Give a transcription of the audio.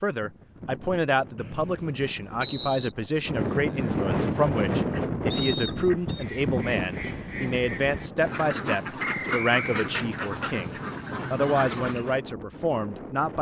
Further, I pointed out that the public magician occupies a position of great influence from which, if he is a prudent and able man, he may advance step by step to the rank of a chief or king. Otherwise, when the rites are performed, not by